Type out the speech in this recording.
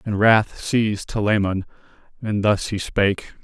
And wrath seized Telamon, and thus he spake,